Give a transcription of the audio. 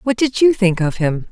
What did you think of him?